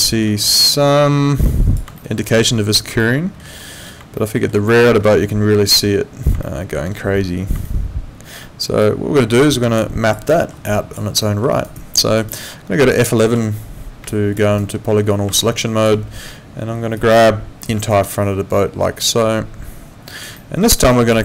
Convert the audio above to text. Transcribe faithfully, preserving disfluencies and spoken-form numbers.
see some indication of this occurring, but I figured the rear outer boat you can really see it uh, going crazy. So what we're going to do is we're going to map that out on its own right. So I'm going to go to F eleven to go into polygonal selection mode, and I'm going to grab the entire front of the boat like so. And this time we're going to